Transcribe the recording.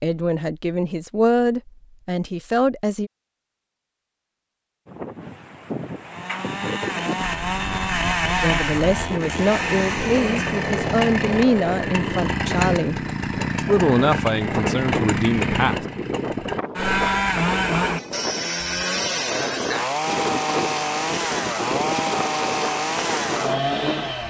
Edwin had given his word, and he felt as he nevertheless, he was not ill pleased with his own demeanour in front of Charlie. It's little enough I am concerned to redeem the past.